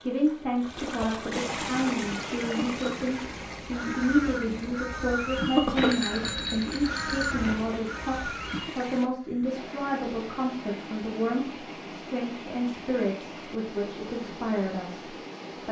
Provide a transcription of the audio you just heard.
Giving thanks to God for this kindness, she immediately drew the cord with her penknife, and each taking while they talked felt the most indescribable comfort from the warmth, strength, and spirits with which it inspired us.